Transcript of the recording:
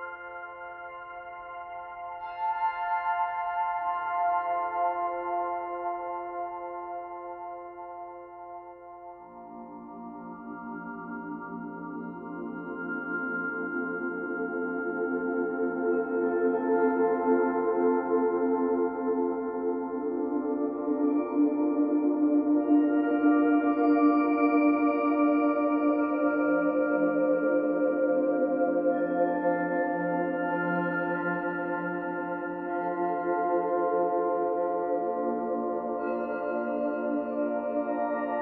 (no speech)